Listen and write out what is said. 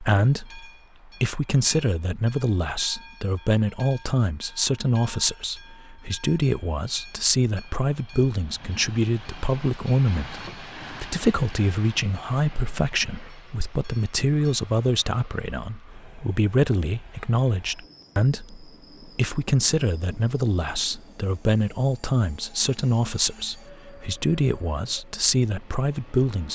And if we consider that nevertheless there have been at all times certain officers whose duty it was to see that private buildings contributed to public ornament, the difficulty of reaching high perfection with but the materials of others to operate on will be readily acknowledged. And if we consider that nevertheless there have been at all times certain officers whose duty it was to see that private buildings